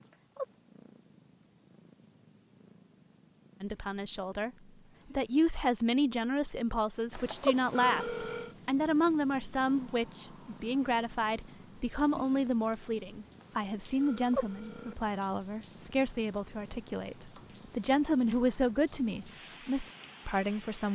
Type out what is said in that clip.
And upon his shoulder, that youth has many generous impulses which do not last, and that among them are some which, being gratified, become only the more fleeting. I have seen the gentleman, replied Oliver, scarcely able to articulate. The gentleman who was so good to me, parting for some